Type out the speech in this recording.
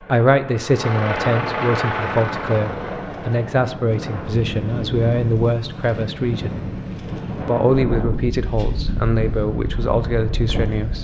Irately sitting in our tent, waiting for the fog to clear, an exasperating position as we are in the worst crevassed region, but only with repeated halts and labour which was altogether too strenuous.